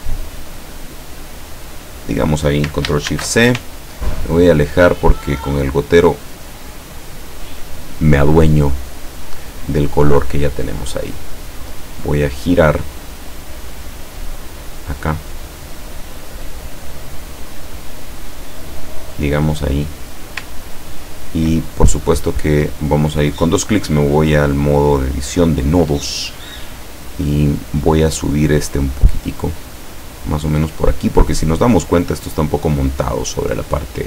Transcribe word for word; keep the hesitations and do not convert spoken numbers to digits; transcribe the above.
digamos ahí, control shift C. Me voy a alejar porque con el gotero me adueño del color que ya tenemos ahí. Voy a girar acá, digamos ahí, y por supuesto que vamos a ir con dos clics. Me voy al modo de edición de nodos y voy a subir este un poquitico, más o menos por aquí, porque si nos damos cuenta esto está un poco montado sobre la parte